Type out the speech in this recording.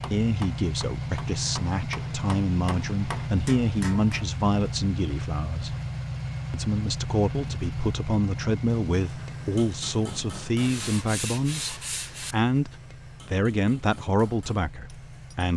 Here he gives a reckless snatch at thyme and marjoram, and here he munches violets and gillyflowers. Gentleman Mr. Caudle to be put upon the treadmill with all sorts of thieves and vagabonds, and there again that horrible tobacco.